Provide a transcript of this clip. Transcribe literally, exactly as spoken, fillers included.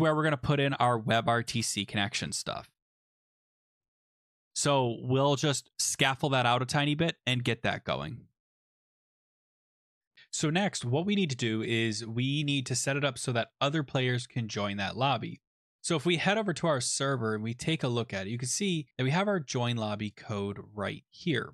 where we're going to put in our WebRTC connection stuff. So we'll just scaffold that out a tiny bit and get that going. So next, what we need to do is we need to set it up so that other players can join that lobby. So if we head over to our server and we take a look at it, you can see that we have our join lobby code right here.